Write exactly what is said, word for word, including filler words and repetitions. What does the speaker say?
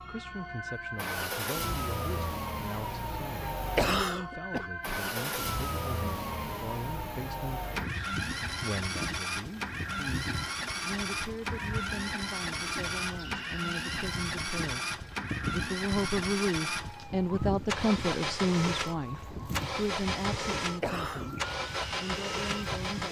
Christian conception of life is already a reason now it's society. We will infallibly give an end to the physical haste for our life based on truth. When that will be? When the period that you have been confined for several months in one of the prisons of Paris, with the hope of release, and without the comfort of seeing his wife, who had been absent in the country, endeavoring going back